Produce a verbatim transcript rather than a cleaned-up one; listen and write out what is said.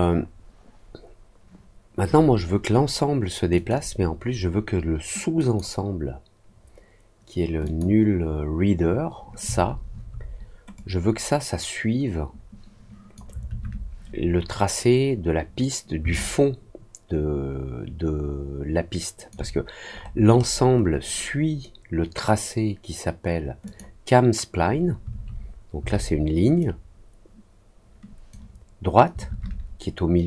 Euh, maintenant, moi, je veux que l'ensemble se déplace, mais en plus, je veux que le sous-ensemble, qui est le null reader, ça, je veux que ça, ça suive le tracé de la piste, du fond de, de la piste. Parce que l'ensemble suit le tracé qui s'appelle CamSpline. Donc là, c'est une ligne droite qui est au milieu.